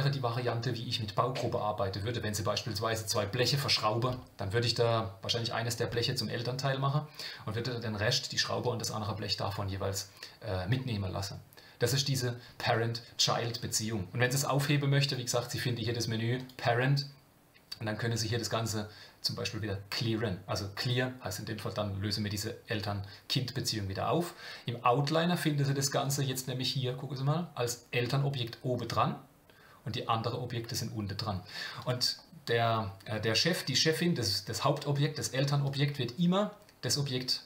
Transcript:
die Variante, wie ich mit Baugruppe arbeiten würde. Wenn Sie beispielsweise 2 Bleche verschraube, dann würde ich da wahrscheinlich eines der Bleche zum Elternteil machen und würde den Rest, die Schraube und das andere Blech davon jeweils mitnehmen lassen. Das ist diese Parent-Child-Beziehung. Und wenn Sie es aufheben möchten, wie gesagt, Sie finden hier das Menü Parent und dann können Sie hier das Ganze zum Beispiel wieder clearen. Also clear heißt in dem Fall, dann lösen wir diese Eltern-Kind-Beziehung wieder auf. Im Outliner finden Sie das Ganze jetzt nämlich hier, gucken Sie mal, als Elternobjekt oben dran und die anderen Objekte sind unten dran. Und der Chef, die Chefin, das Hauptobjekt, das Elternobjekt wird immer das Objekt